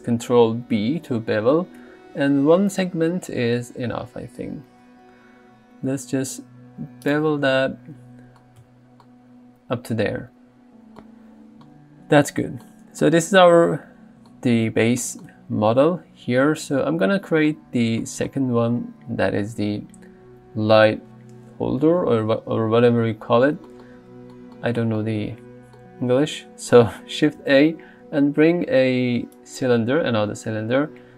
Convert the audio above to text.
Control B to bevel, and 1 segment is enough, I think. Let's just bevel that up to there. That's good. So this is the base model here. So I'm gonna create the second one, that is the light holder or whatever you call it. I don't know the English. So Shift A and bring a cylinder, another cylinder,